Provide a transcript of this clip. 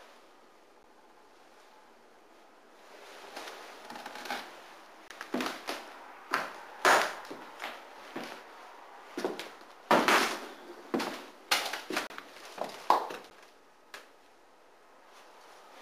(no speech)